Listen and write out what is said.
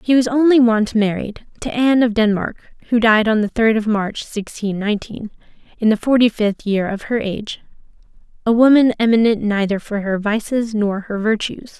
He was only once married, to Anne of Denmark, who died on the 3rd of March 1619, in the 45th year of her age, a woman eminent neither for her vices nor her virtues.